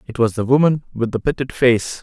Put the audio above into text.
It was the woman with the pitted face.